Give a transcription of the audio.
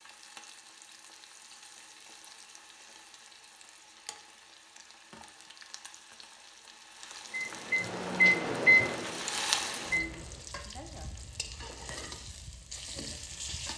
(no speech)